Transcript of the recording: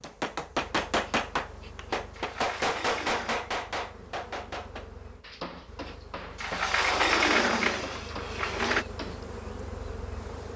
(no speech)